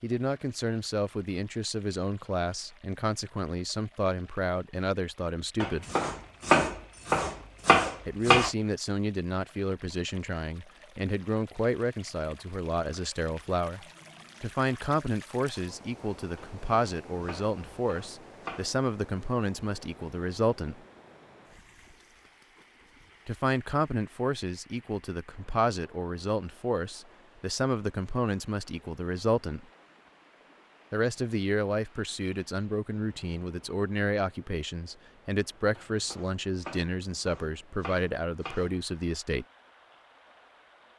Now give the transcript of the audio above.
He did not concern himself with the interests of his own class, and consequently some thought him proud and others thought him stupid. It really seemed that Sonia did not feel her position trying, and had grown quite reconciled to her lot as a sterile flower. To find competent forces equal to the composite or resultant force, the sum of the components must equal the resultant. To find competent forces equal to the composite or resultant force, the sum of the components must equal the resultant. The rest of the year, life pursued its unbroken routine with its ordinary occupations, and its breakfasts, lunches, dinners, and suppers provided out of the produce of the estate.